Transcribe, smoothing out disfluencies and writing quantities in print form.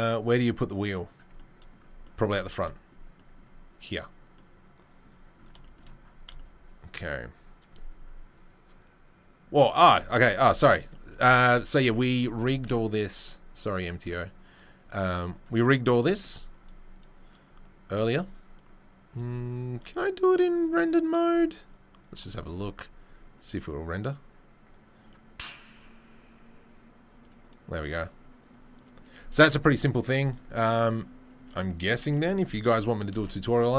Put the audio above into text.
Where do you put the wheel? Probably at the front. Here. Okay. Well, okay. Sorry. So yeah, we rigged all this. Sorry, MTO. We rigged all this earlier. Can I do it in rendered mode? Let's just have a look. See if it will render. There we go. So that's a pretty simple thing. I'm guessing then, if you guys want me to do a tutorial